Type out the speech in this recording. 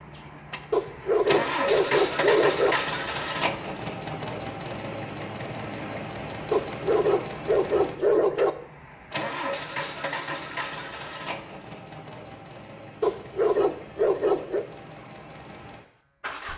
(no speech)